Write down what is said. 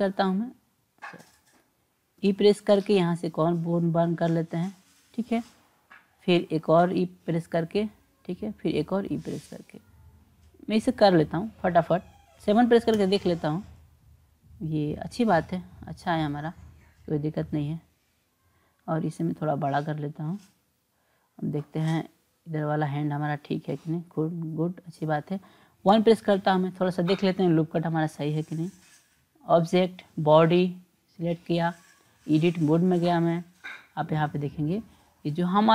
करता हूँ मैं, ई प्रेस करके यहाँ से एक और बोन बर्न कर लेते हैं, ठीक है। फिर एक और ई प्रेस करके, ठीक है, फिर एक और ई प्रेस करके मैं इसे कर लेता हूँ फटाफट। 7 प्रेस करके देख लेता हूँ, ये अच्छी बात है, अच्छा है हमारा, कोई दिक्कत नहीं है। और इसे मैं थोड़ा बड़ा कर लेता हूँ। अब देखते हैं इधर वाला हैंड हमारा ठीक है कि नहीं, गुड, अच्छी बात है। 1 प्रेस करता हूँ मैं, थोड़ा सा देख लेते हैं लूप कट हमारा सही है कि नहीं। ऑब्जेक्ट, बॉडी सिलेक्ट किया, एडिट मोड में गया मैं। आप यहाँ पे देखेंगे ये जो हमारा